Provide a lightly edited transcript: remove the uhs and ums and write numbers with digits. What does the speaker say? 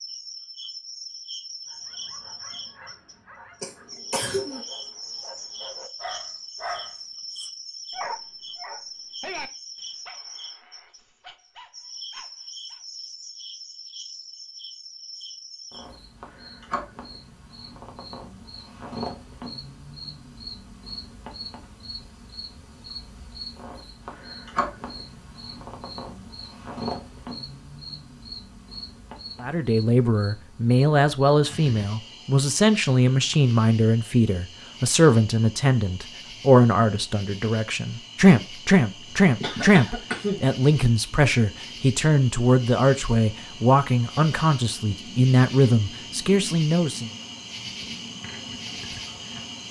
Latter-day laborer, male as well as female, was essentially a machine minder and feeder, a servant and attendant, or an artist under direction. Tramp, tramp, tramp, tramp. At Lincoln's pressure, he turned toward the archway, walking unconsciously in that rhythm, scarcely noticing.